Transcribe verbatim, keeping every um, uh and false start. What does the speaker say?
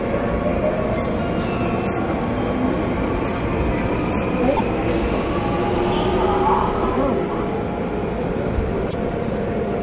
(no speech)